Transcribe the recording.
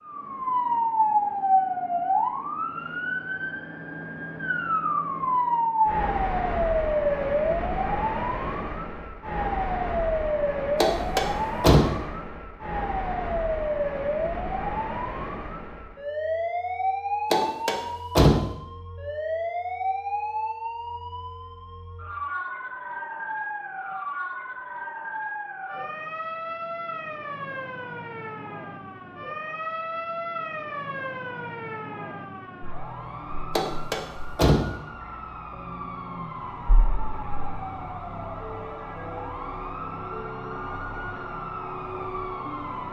(no speech)